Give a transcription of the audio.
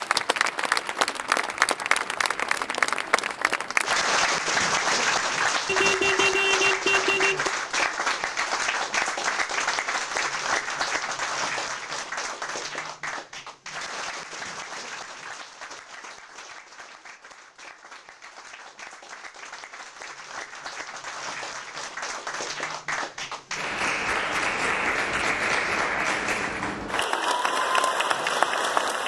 (no speech)